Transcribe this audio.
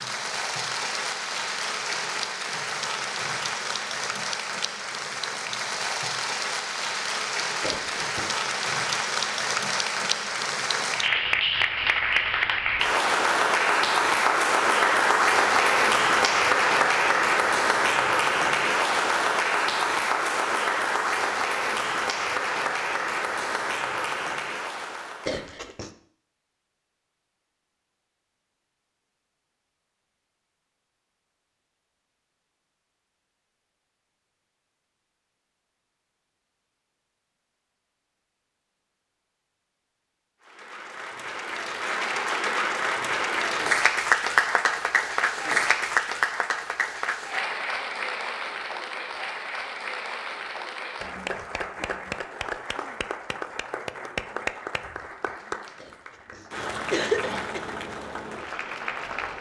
(no speech)